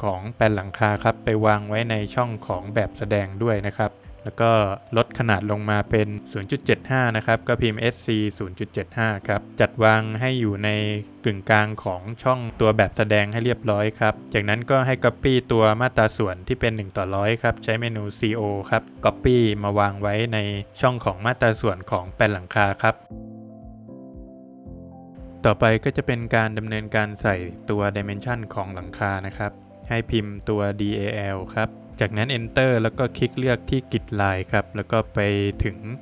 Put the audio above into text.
ของแปลนหลังคาครับไปวางไว้ในช่องของแบบแสดงด้วยนะครับแล้วก็ลดขนาดลงมาเป็น 0.75 นะครับก็พิมพ์ SC 0.75 ครับจัดวางให้อยู่ในกึ่งกลางของช่องตัวแบบแสดงให้เรียบร้อยครับจากนั้นก็ให้ Copy ตัวมาตราส่วนที่เป็น1:100ครับใช้เมนู CO ครับ Copy มาวางไว้ในช่องของมาตราส่วนของแปลนหลังคาครับต่อไปก็จะเป็นการดำเนินการใส่ตัว Dimension ของหลังคานะครับให้พิมพ์ตัว DAL ครับจากนั้น Enter แล้วก็คลิกเลือกที่กริดไลน์ครับแล้วก็ไปถึง